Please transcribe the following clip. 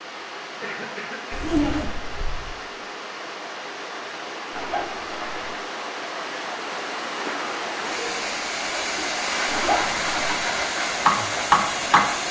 (no speech)